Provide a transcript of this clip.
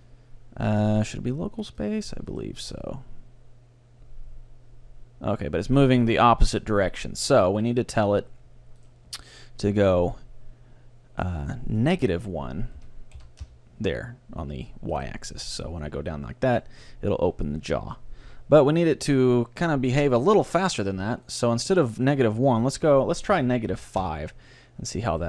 Should it be local space? I believe so. Okay, but it's moving the opposite direction. So we need to tell it to go -1 there on the y-axis. So when I go down like that, it'll open the jaw. But we need it to kind of behave a little faster than that. So instead of -1, let's try -5 and see how that